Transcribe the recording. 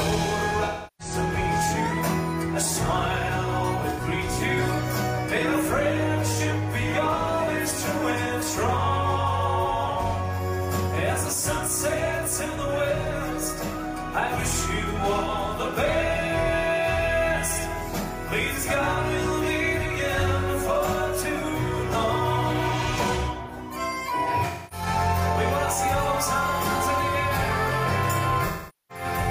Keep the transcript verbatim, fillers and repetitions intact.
(no speech)